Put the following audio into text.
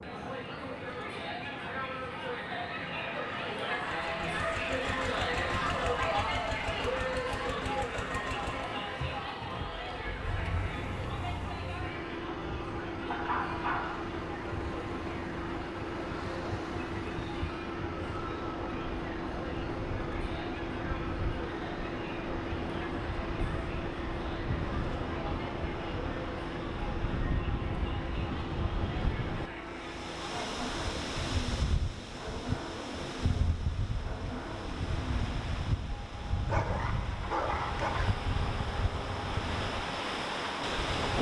(no speech)